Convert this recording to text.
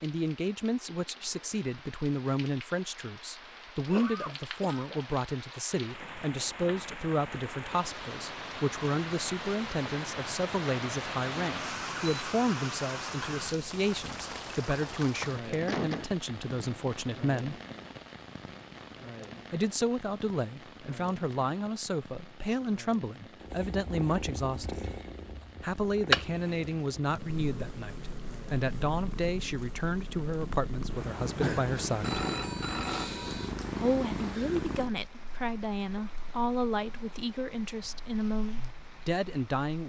In the engagements which succeeded between the Roman and French troops, the wounded of the former were brought into the city and disposed throughout the different hospitals, which were under the superintendence of several ladies of high rank, who had formed themselves into associations the better to ensure care and attention to those unfortunate men. I did so without delay, and found her lying on a sofa, pale and trembling, evidently much exhausted. Happily the cannonading was not renewed that night, and at dawn of day she returned to her apartments with her husband by her side. "Oh, have you really begun it?" cried Diana, all alight with eager interest in a moment. Dead and dying